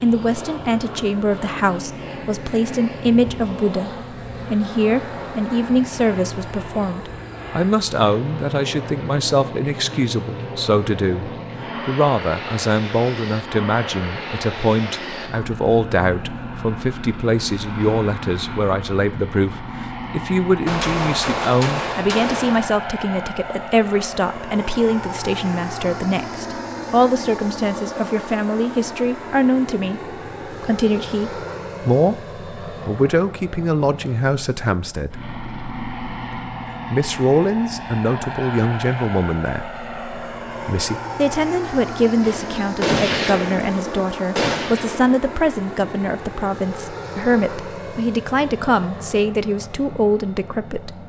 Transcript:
In the western antechamber of the house was placed an image of Buddha, and here an evening service was performed. I must own that I should think myself inexcusable so to do, the rather as I am bold enough to imagine it a point out of all doubt from 50 places in your letters were I to labour the proof, if you would ingenuously own. I began to see myself taking the ticket at every stop and appealing to the station master at the next. All the circumstances of your family history are known to me, continued he. More? A widow keeping a lodging-house at Hampstead. Miss Rawlins, a notable young gentlewoman there. Missy. The attendant who had given this account of the ex-governor and his daughter was the son of the present governor of the province, a hermit, but he declined to come, saying that he was too old and decrepit.